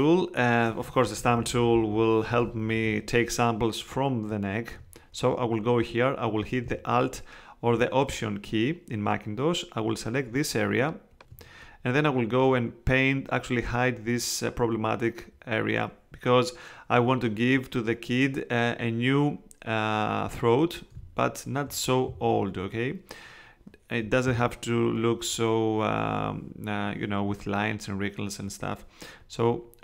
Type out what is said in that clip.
tool. Of course, the stamp tool will help me take samples from the neck. So I will go here, I will hit the Alt or the Option key in Macintosh. I will select this area, and then I will go and paint, actually hide this problematic area, because I want to give to the kid a new throat, but not so old, okay? It doesn't have to look so, you know, with lines and wrinkles and stuff. So